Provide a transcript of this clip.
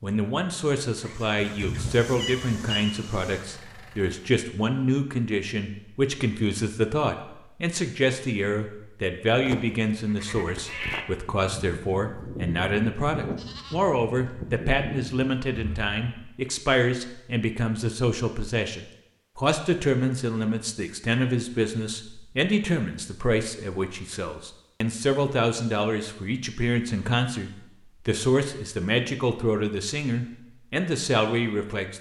When the one source of supply yields several different kinds of products, there is just one new condition which confuses the thought and suggests the error that value begins in the source, with cost therefore, and not in the product. Moreover, the patent is limited in time, expires, and becomes a social possession. Cost determines and limits the extent of his business and determines the price at which he sells. And several $1,000s for each appearance in concert. The source is the magical throat of the singer, and the salary reflects